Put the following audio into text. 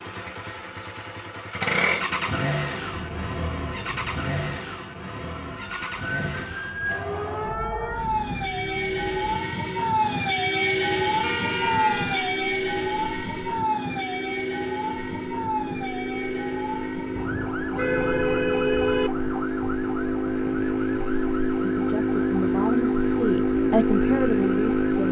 At a comparatively recent